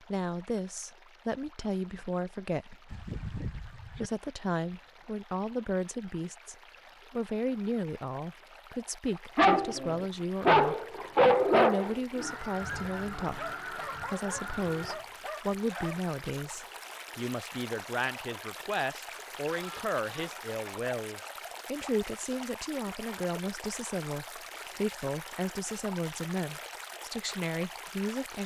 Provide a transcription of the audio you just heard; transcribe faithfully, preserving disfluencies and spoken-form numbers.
Now this, let me tell you before I forget, was at the time when all the birds and beasts, or very nearly all, could speak just as well as you or I, and nobody was surprised to hear them talk, as I suppose one would be nowadays. You must either grant his request or incur his ill will. In truth, it seems that too often a girl must disassemble, faithful as disassemblance in men, dictionary, music, and